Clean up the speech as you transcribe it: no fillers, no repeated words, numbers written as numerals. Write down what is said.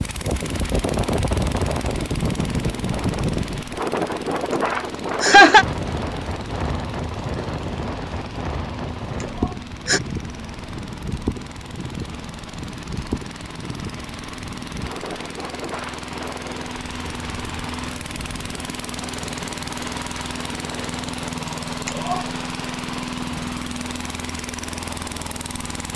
(no speech)